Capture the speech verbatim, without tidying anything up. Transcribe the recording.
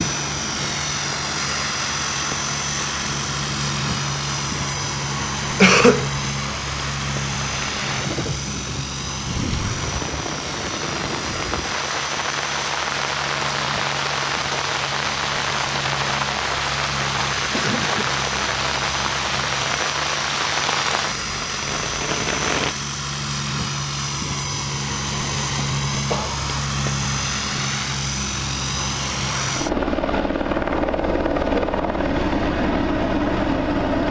(no speech)